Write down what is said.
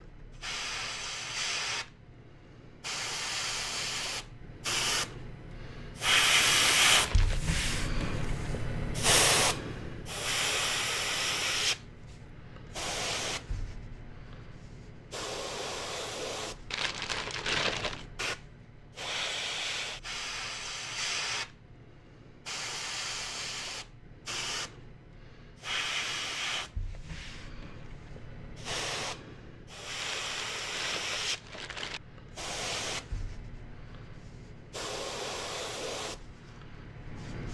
(no speech)